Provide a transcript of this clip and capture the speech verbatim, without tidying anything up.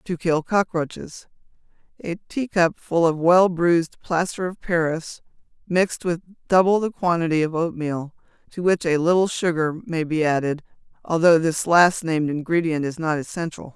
to kill cockroaches. A teacup full of well-bruised plaster of Paris mixed with double the quantity of oatmeal, to which a little sugar may be added, although this last named ingredient is not essential.